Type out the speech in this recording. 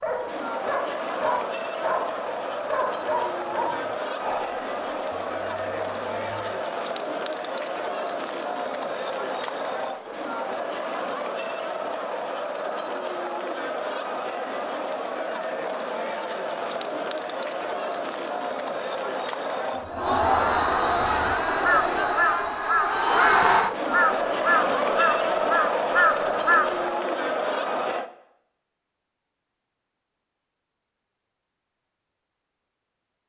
(no speech)